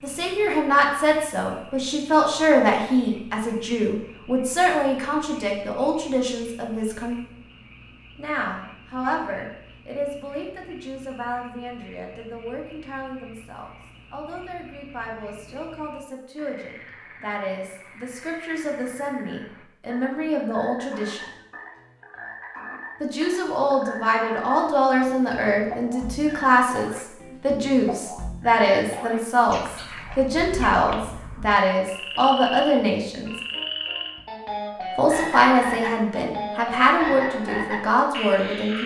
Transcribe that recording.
The Savior had not said so, but she felt sure that he, as a Jew, would certainly contradict the old traditions of his country. Now, however, it is believed that the Jews of Alexandria did the work entirely themselves, although their Greek Bible is still called the Septuagint, that is, the scriptures of the 70, in memory of the old tradition. The Jews of old divided all dwellers on the earth into two classes, the Jews, that is, themselves, the Gentiles, that is, all the other nations. Falsified as they had been, have had a work to do for God's word within